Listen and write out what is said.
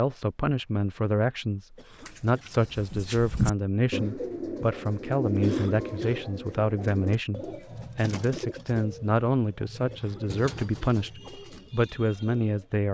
also punish men for their actions, not such as deserve condemnation, but from calumnies and accusations without examination; and this extends not only to such as deserve to be punished, but to as many as they are